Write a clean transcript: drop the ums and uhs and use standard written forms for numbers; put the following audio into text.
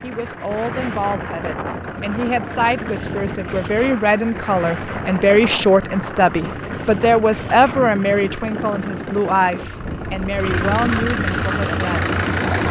He was old and bald-headed, and he had side whiskers that were very red in color and very short and stubby. But there was ever a merry twinkle in his blue eyes, and Mary well knew him for her friend.